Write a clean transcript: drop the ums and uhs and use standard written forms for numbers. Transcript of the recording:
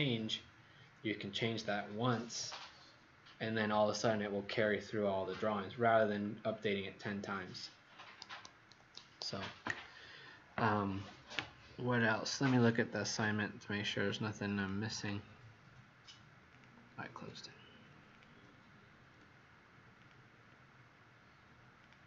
change, you can change that once, and then all of a sudden it will carry through all the drawings rather than updating it 10 times. So what else? Let me look at the assignment to make sure there's nothing I'm missing. I closed it.